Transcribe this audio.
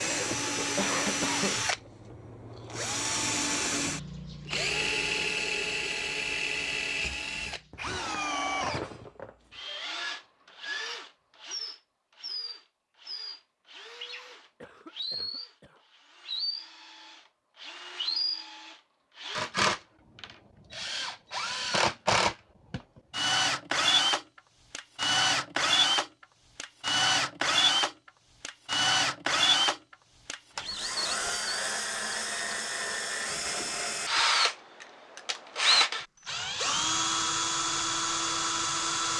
(no speech)